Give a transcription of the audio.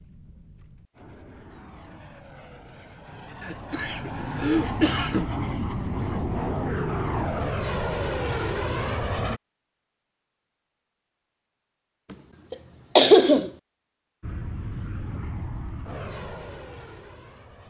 (no speech)